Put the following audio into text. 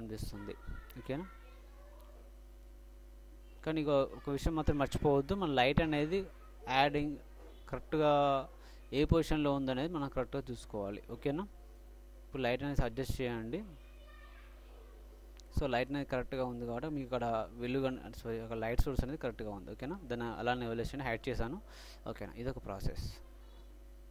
అందిస్తుంది. ఓకేనా, కానీ ఒక విషయం మాత్రం మర్చిపోవద్దు, మన లైట్ అనేది యాడింగ్ కరెక్ట్గా ఏ పొజిషన్లో ఉందనేది మనం కరెక్ట్గా చూసుకోవాలి. ఓకేనా, ఇప్పుడు లైట్ అనేది అడ్జస్ట్ చేయండి. సో లైట్ అనేది కరెక్ట్గా ఉంది కాబట్టి మీకు ఇక్కడ వెలుగు ఒక లైట్ సోర్స్ అనేది కరెక్ట్గా ఉంది. ఓకేనా, దాన్ని అలానే వదిలేసి హైడ్ చేశాను. ఓకేనా, ఇదొక ప్రాసెస్.